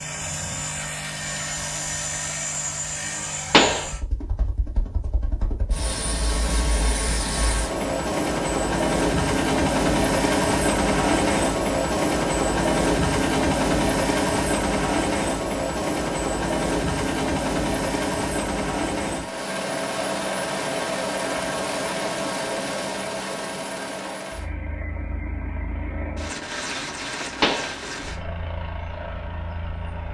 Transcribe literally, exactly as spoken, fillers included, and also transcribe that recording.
(no speech)